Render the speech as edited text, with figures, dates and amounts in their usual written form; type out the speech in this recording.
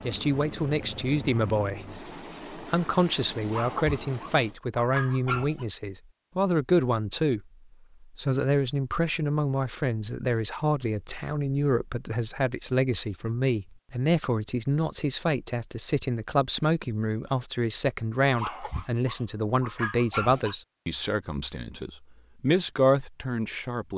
Just you wait till next Tuesday, my boy. Unconsciously, we are crediting fate with our own human weaknesses, rather a good one too, so that there is an impression among my friends that there is hardly a town in Europe but has had its legacy from me, and therefore it is not his fate to have to sit in the club smoking room after his second round and listen to the wonderful deeds of others. These circumstances. Miss Garth turned sharply